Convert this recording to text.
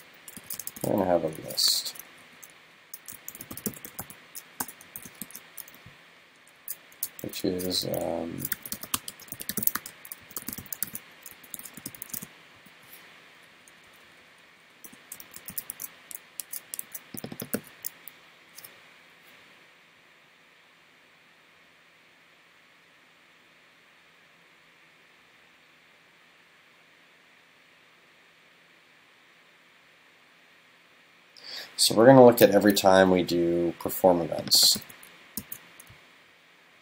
and have a list. Which is so we're going to look at every time we do perform events.